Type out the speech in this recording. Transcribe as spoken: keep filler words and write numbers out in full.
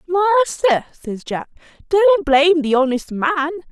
"Master," says Jack, "don't blame the honest man.